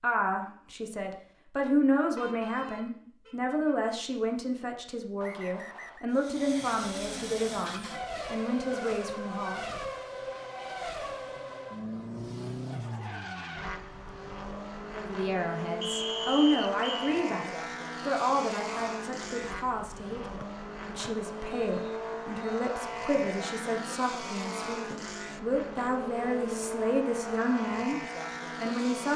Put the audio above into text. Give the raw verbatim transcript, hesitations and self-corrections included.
"Ah," she said, "but who knows what may happen?" Nevertheless, she went and fetched his war gear, and looked at him fondly as he did it on, and went his ways from the hall. Over the arrowheads. Oh no, I grieve at her, for all that I had such good cause to hate her. But she was pale, and her lips quivered as she said softly and sweetly, "Wilt thou verily slay this young man?" And when he saw